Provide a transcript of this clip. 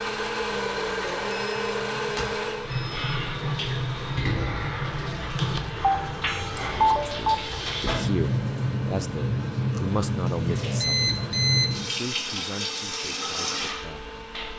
Here, Esther, we must not omit the supper. Since these unfeasted tithes were brought,